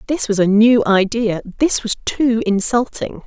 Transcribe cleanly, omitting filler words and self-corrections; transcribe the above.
This was a new idea. This was too insulting.